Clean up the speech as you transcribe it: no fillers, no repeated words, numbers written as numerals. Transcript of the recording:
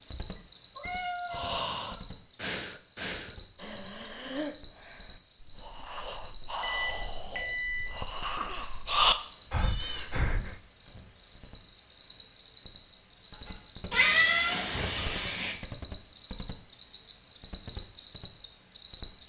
(no speech)